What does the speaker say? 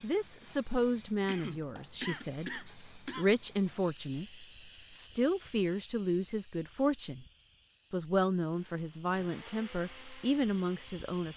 "This supposed man of yours," she said, "rich and fortunate, still fears to lose his good fortune. He was well known for his violent temper even amongst his own associates.